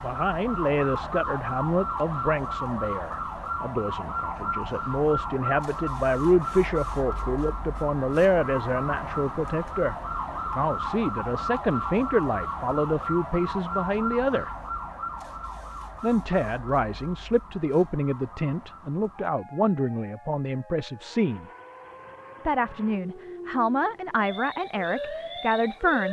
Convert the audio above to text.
Behind lay the scattered hamlet of Branksome-Bare, a dozen cottages at most, inhabited by rude fisher folk who looked upon the laird as their natural protector. Now see that a second fainter light followed a few paces behind the other. Then Tad, rising, slipped to the opening of the tent and looked out wonderingly upon the impressive scene. That afternoon, Helma and Ivra and Eric gathered ferns